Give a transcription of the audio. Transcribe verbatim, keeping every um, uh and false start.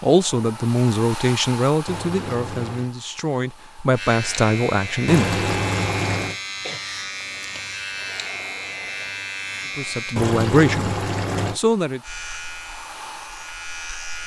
Also that the moon's rotation relative to the Earth has been destroyed by past tidal action in it. Perceptible vibration, so that it